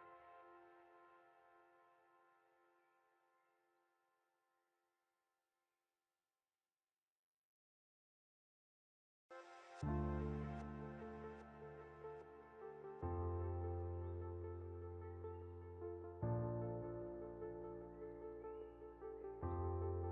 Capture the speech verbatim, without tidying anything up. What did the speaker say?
(no speech)